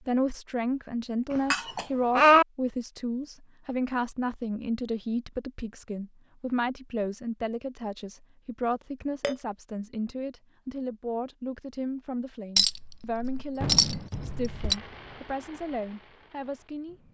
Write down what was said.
Then with strength and gentleness he wrought with his tools, having cast nothing into the heat but the pigskin. With mighty blows and delicate touches he brought thickness and substance into it, until the board looked at him from the flames. The vermin killer was different. Her presence alone, however skinny,